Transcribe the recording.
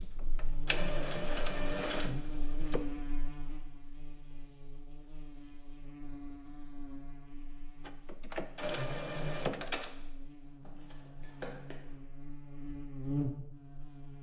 (no speech)